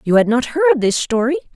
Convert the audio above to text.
You had not heard this story?